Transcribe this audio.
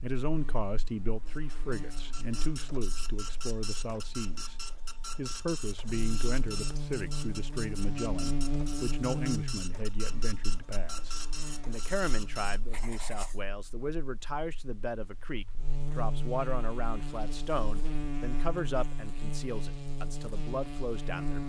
At his own cost, he built 3 frigates and 2 sloops to explore the South Seas, his purpose being to enter the Pacific through the Strait of Magellan, which no Englishman had yet ventured to pass. In the Karaman tribe of New South Wales, the wizard retires to the bed of a creek, drops water on a round flat stone, then covers up and conceals it until the blood flows down their